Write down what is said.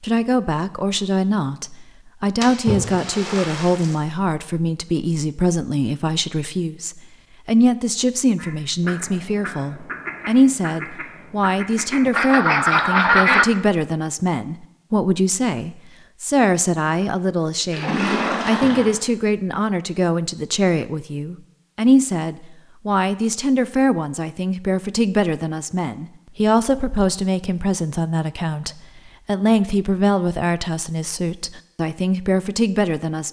Should I go back, or should I not? I doubt he has got too great a hold in my heart for me to be easy presently if I should refuse. And yet this gypsy information makes me fearful. And he said, "Why, these tender fair ones, I think, bear fatigue better than us men. What would you say?" "Sir," said I, a little ashamed, "I think it is too great an honor to go into the chariot with you." And he said, "Why, these tender fair ones, I think, bear fatigue better than us men." He also proposed to make him presents on that account. At length he prevailed with Aretas and his suit. "I think bear fatigue better than us